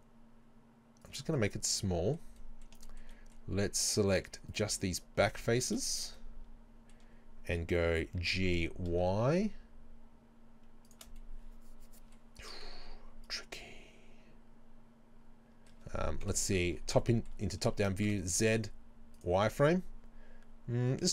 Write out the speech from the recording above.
I'm just going to make it small. Let's select just these back faces and go GY. Tricky. Let's see, into top-down view, Z, wireframe. This